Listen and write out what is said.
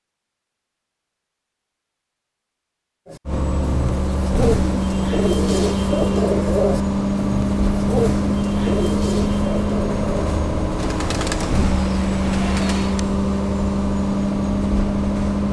(no speech)